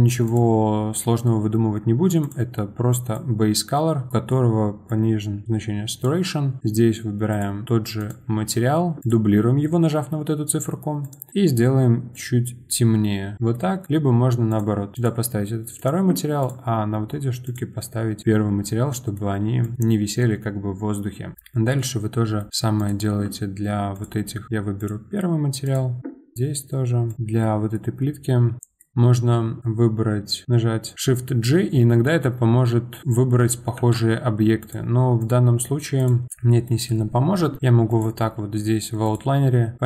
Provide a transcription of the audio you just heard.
Ничего сложного выдумывать не будем, это просто base color, у которого понижен значение saturation. Здесь выбираем тот же материал, дублируем его, нажав на вот эту циферку, и сделаем чуть темнее. Вот так, либо можно наоборот. Сюда поставить этот второй материал, а на вот эти штуки поставить первый материал, чтобы они не висели как бы в воздухе. Дальше вы тоже самое делаете для вот этих. Я выберу первый материал. Здесь тоже. Для вот этой плитки можно выбрать, нажать Shift-G, и иногда это поможет выбрать похожие объекты. Но в данном случае мне это не сильно поможет. Я могу вот так вот здесь в аутлайнере